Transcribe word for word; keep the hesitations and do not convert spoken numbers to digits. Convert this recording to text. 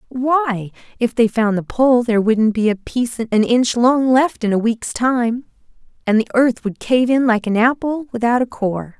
Why? If they found the pole, there wouldn't be a piece an inch long left in a week's time, and the earth would cave in like an apple without a core.